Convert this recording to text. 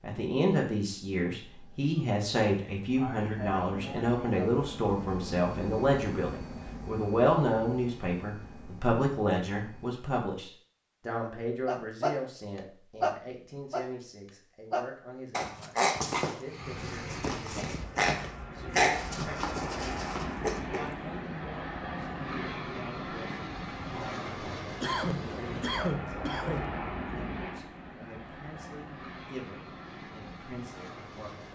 At the end of these years he had saved a few $100 and opened a little store for himself in the Ledger Building, where the well known newspaper, the Public Ledger, was published. Dom Pedro Brazil sent in 1876 a work on his empire. This picture is his empire. So this is the empire. Like Lincoln Hill, it appears of a princely livery and princely apartment.